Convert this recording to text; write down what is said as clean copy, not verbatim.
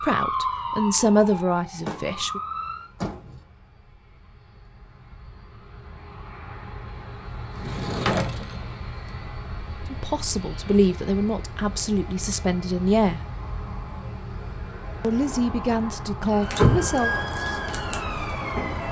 trout, and some other varieties of fish. It's impossible to believe that they were not absolutely suspended in the air. Lizzie began to declare to herself